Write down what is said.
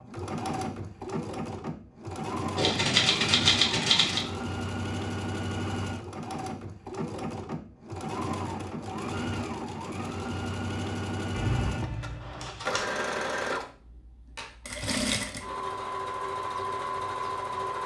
(no speech)